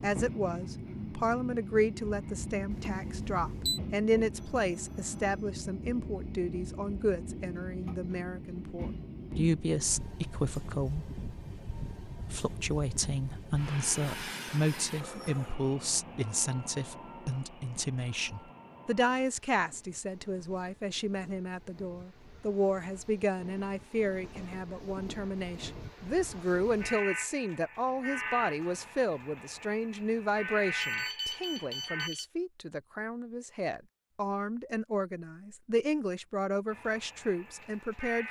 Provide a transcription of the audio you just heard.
As it was, Parliament agreed to let the stamp tax drop, and in its place established some import duties on goods entering the American port. Dubious, equivocal, fluctuating and uncertain. Motive, impulse, incentive and intimation. "The die is cast," he said to his wife as she met him at the door. "The war has begun, and I fear it can have but one termination." This grew until it seemed that all his body was filled with the strange new vibration, tingling from his feet to the crown of his head. Armed and organized, the English brought over fresh troops and prepared